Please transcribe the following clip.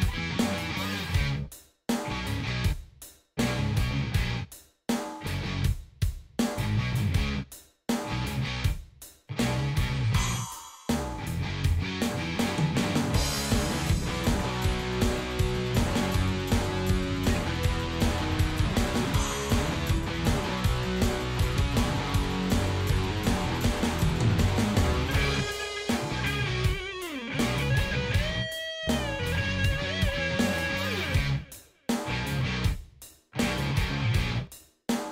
(no speech)